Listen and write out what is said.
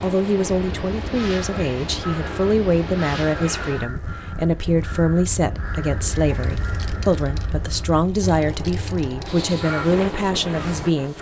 Although he was only 23 years of age, he had fully weighed the matter of his freedom, and appeared firmly set against slavery. Children, but the strong desire to be free, which had been a ruling passion of his being